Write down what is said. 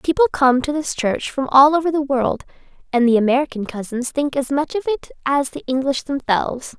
People come to this church from all over the world, and the American cousins think as much of it as the English themselves.